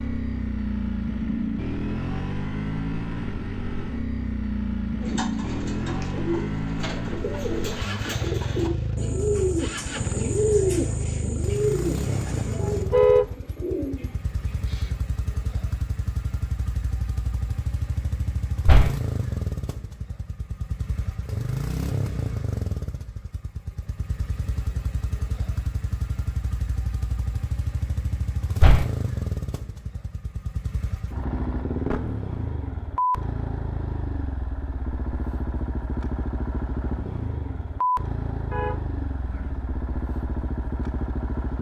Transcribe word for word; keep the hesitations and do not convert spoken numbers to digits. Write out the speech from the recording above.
(no speech)